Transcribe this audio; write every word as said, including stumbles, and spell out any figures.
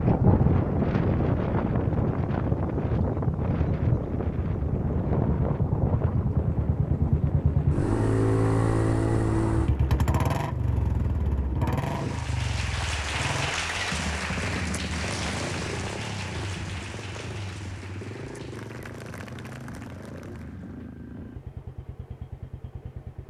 (no speech)